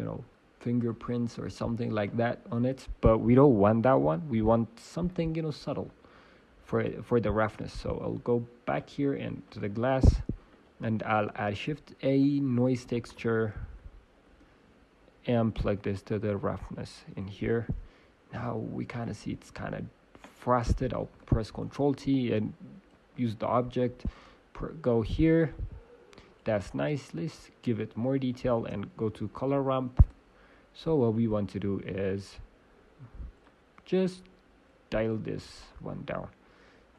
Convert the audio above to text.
fingerprints or something like that on it, but we don't want that one. We want something subtle for the roughness. So I'll go back here and to the glass, and I'll add Shift A, noise texture, and plug this to the roughness in here. Now we kind of see it's kind of frosted. I'll press Ctrl T and use the object, go here. That's nice. Let's give it more detail and go to color ramp. So what we want to do is just dial this one down.